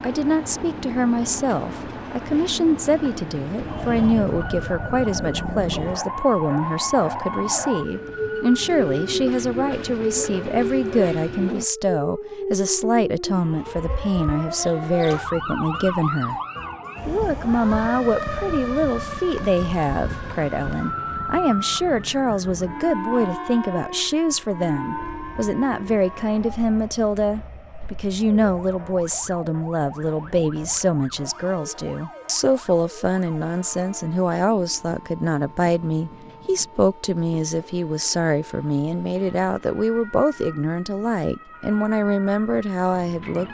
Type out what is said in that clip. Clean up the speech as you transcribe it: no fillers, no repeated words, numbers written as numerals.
I did not speak to her myself. I commissioned Zebby to do it, for I knew it would give her quite as much pleasure as the poor woman herself could receive. And surely she has a right to receive every good I can bestow, as a slight atonement for the pain I have so very frequently given her." "Look, mamma, what pretty little feet they have!" cried Ellen. "I am sure Charles was a good boy to think about shoes for them. Was it not very kind of him, Matilda? Because you know little boys seldom love little babies so much as girls do." So full of fun and nonsense, and who I always thought could not abide me, he spoke to me as if he was sorry for me, and made it out that we were both ignorant alike. And when I remembered how I had looked